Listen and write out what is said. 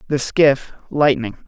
the skiff lightning.